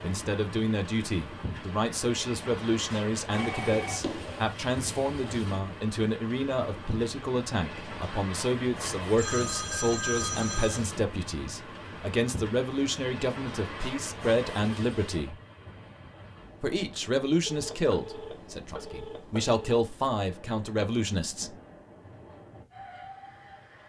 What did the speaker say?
instead of doing their duty. The Right Socialist Revolutionaries and the cadets have transformed the Duma into an arena of political attack upon the Soviets of workers, soldiers and peasants' deputies, against the revolutionary government of peace, bread and liberty. For each revolutionist killed, said Trotsky, we shall kill 5 counter-revolutionists.